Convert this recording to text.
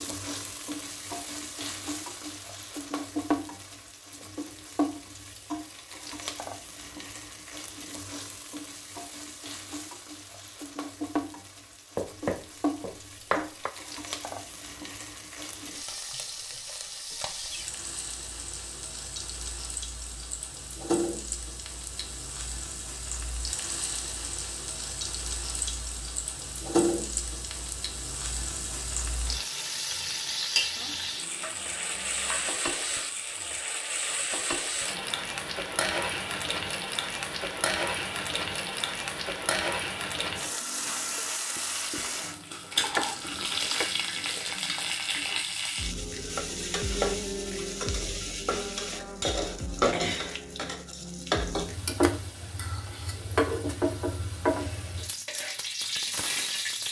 (no speech)